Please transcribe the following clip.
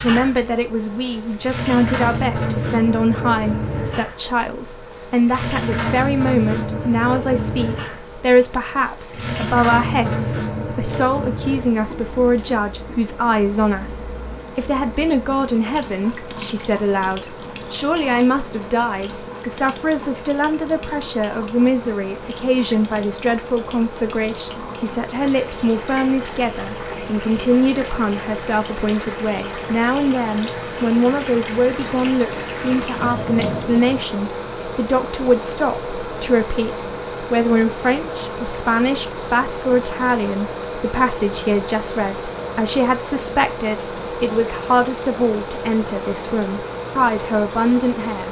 Remember that it was we who just now did our best to send on high that child, and that at this very moment, now as I speak, there is perhaps, above our heads, a soul accusing us before a judge whose eye is on us. If there had been a God in heaven," she said aloud, "surely I must have died." The sufferers were still under the pressure of the misery occasioned by this dreadful conflagration. She set her lips more firmly together and continued upon her self-appointed way. Now and then, when one of those woe-begone looks seemed to ask an explanation, the doctor would stop to repeat, whether in French or Spanish, Basque or Italian, the passage he had just read. As she had suspected, it was hardest of all to enter this room. Hide her abundant hair.